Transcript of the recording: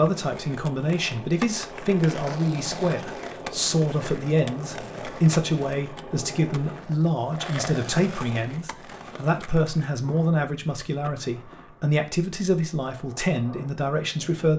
other types in combination, but if his fingers are really square, sawed off at the ends in such a way as to give them large instead of tapering ends, that person has more than average muscularity, and the activities of his life will tend in the directions referred